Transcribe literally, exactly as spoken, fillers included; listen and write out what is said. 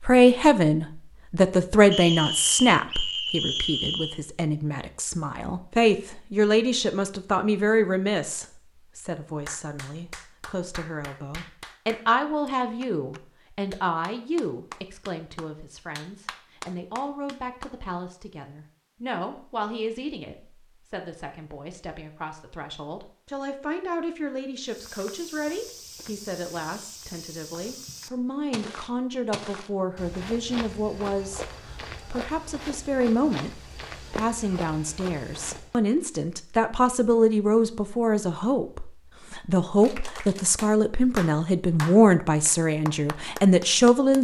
Pray heaven that the thread may not snap, he repeated with his enigmatic smile. Faith, your ladyship must have thought me very remiss, said a voice suddenly, close to her elbow. And I will have you, and I you, exclaimed two of his friends, and they all rode back to the palace together. No, while he is eating it, said the second boy, stepping across the threshold. Shall I find out if your ladyship's coach is ready? He said at last, tentatively. Her mind conjured up before her the vision of what was, perhaps at this very moment, passing downstairs. One instant, that possibility rose before as a hope. The hope that the Scarlet Pimpernel had been warned by Sir Andrew, and that Chauvelin's